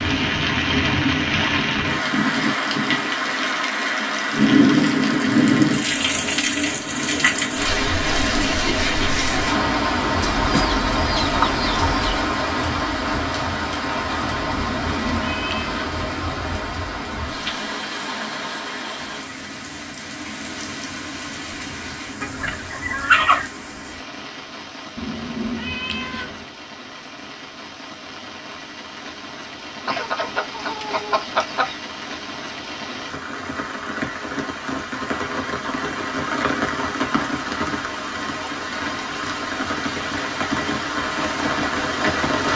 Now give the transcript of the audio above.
(no speech)